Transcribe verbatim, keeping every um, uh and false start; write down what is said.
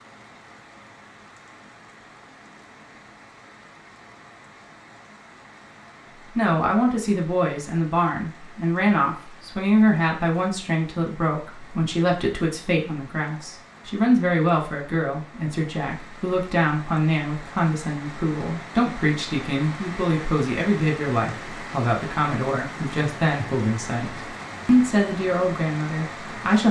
No, I want to see the boys and the barn, and ran off, swinging her hat by one string till it broke, when she left it to its fate on the grass. She runs very well for a girl, answered Jack, who looked down upon Nan with condescending approval. Don't preach, Deacon. You bully Posy every day of your life, called out the Commodore, who just then hove in sight. Said the dear old grandmother, I shall